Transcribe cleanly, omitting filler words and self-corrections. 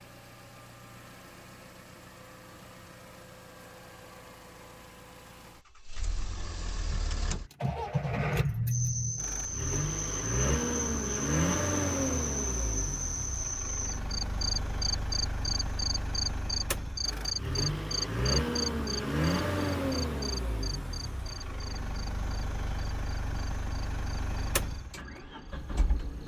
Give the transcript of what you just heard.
(no speech)